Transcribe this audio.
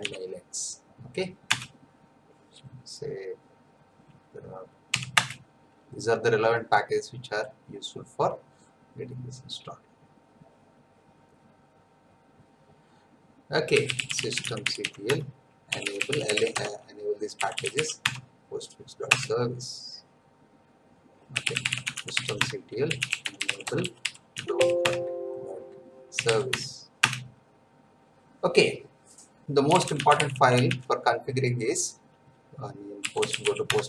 elements. Okay, say these are the relevant packages which are useful for getting this installed. Okay, systemctl enable these packages, postfix.service. Okay, systemctl enable service. Okay, the most important file for configuring is post